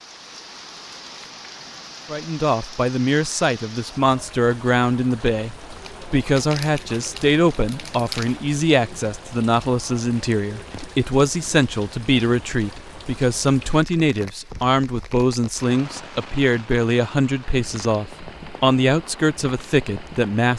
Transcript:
Frightened off by the mere sight of this monster aground in the bay, because our hatches stayed open, offering easy access to the Nautilus's interior. It was essential to beat a retreat, because some 20 natives, armed with bows and slings, appeared barely 100 paces off. On the outskirts of a thicket that masked